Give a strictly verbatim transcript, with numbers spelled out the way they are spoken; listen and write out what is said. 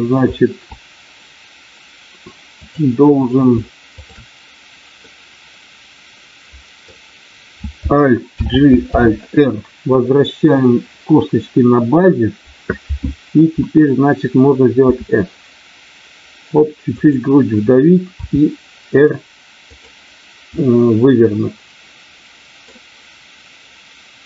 значит, должен Alt-G, Alt-R, возвращаем косточки на базе, и теперь, значит, можно сделать F. Вот чуть-чуть грудь вдавить и R вывернуть.